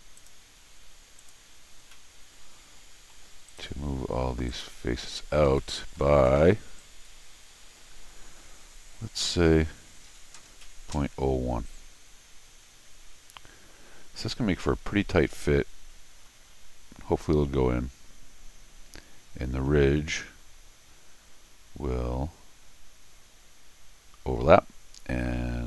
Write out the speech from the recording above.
to move all these faces out by, let's say, 0.01. So that's going to make for a pretty tight fit. Hopefully it'll go in. And the ridge will overlap and